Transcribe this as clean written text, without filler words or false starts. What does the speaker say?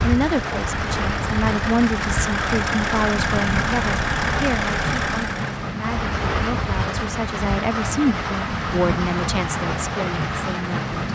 In another place, perchance, I might have wondered to see fruit and flowers growing together. Here my chief wonder was that neither fruit nor flowers were such as I had ever seen before. Warden and the Chancellor exclaimed in the same low voice.